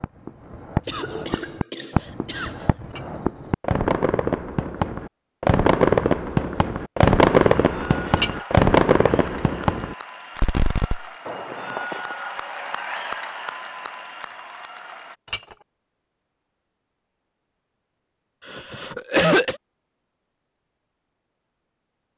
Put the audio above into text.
(no speech)